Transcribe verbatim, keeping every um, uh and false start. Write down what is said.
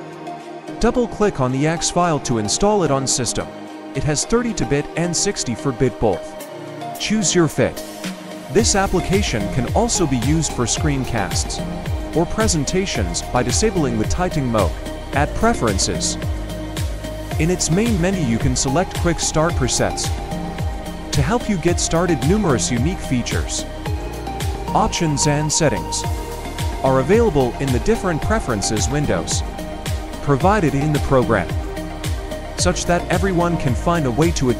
Double-click on the A X file to install it on system. It has thirty-two bit and sixty-four bit both. Choose your fit. This application can also be used for screencasts or presentations by disabling the Titing mode at Preferences. In its main menu you can select Quick Start Presets to help you get started. Numerous unique features, options and settings are available in the different preferences windows provided in the program, such that everyone can find a way to attain